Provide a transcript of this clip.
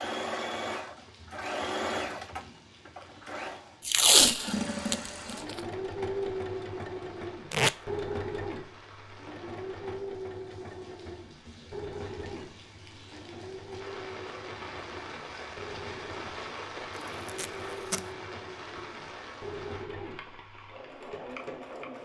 (no speech)